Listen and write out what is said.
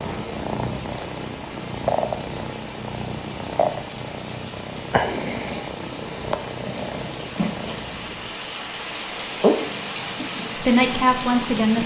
The nightcap once again, the